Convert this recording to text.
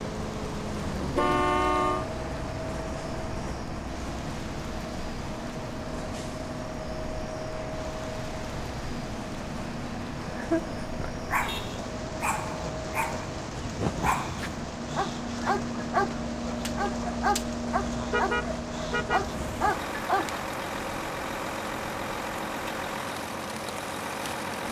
(no speech)